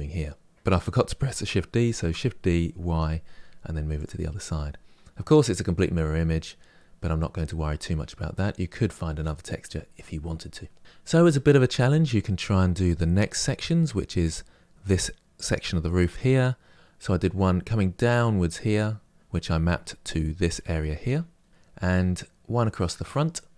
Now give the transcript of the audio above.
here. But I forgot to press the Shift D, so Shift D, Y, and then move it to the other side. Of course, it's a complete mirror image, but I'm not going to worry too much about that. You could find another texture if you wanted to. So as a bit of a challenge, you can try and do the next sections, which is this section of the roof here. So I did one coming downwards here, which I mapped to this area here, and one across the front.